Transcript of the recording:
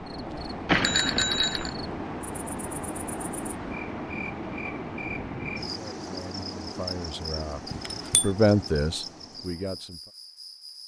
Fires are out. To prevent this, we got some